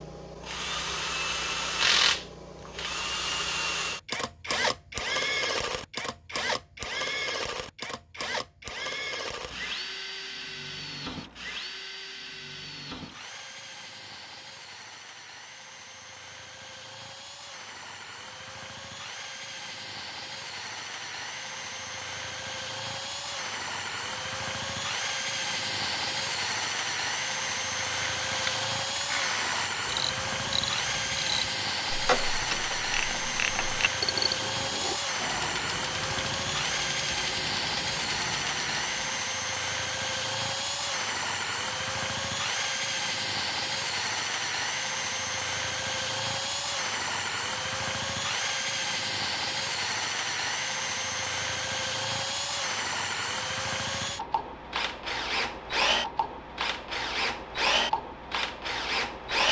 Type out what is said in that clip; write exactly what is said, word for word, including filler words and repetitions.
(no speech)